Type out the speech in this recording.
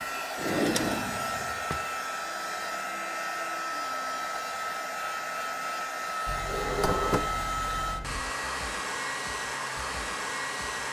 (no speech)